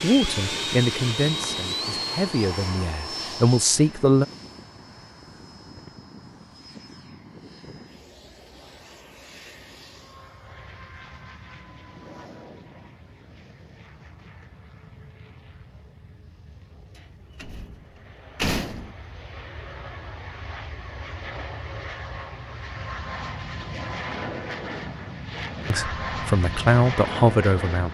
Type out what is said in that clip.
Water in the condensed state is heavier than the air and will seek the from the cloud that hovered over Mount